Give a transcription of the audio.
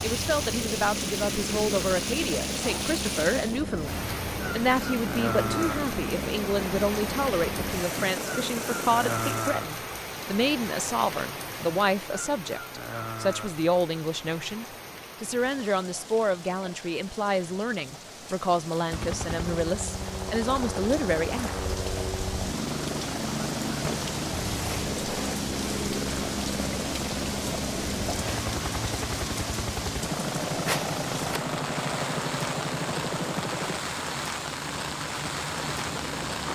It was felt that he was about to give up his hold over Acadia, St. Christopher, and Newfoundland, and that he would be but too happy if England would only tolerate the King of France fishing for cod at Cape Breton, the maiden a sovereign, the wife a subject. Such was the old English notion. To surrender on the score of gallantry implies learning, recalls Menalcas and Amaryllis, and is almost a literary act.